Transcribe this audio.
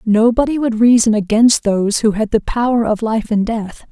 nobody would reason against those who had the power of life and death.